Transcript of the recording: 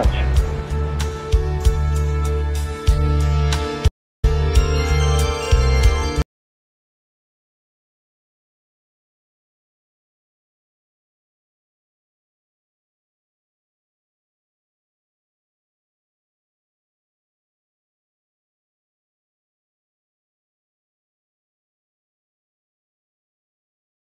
(no speech)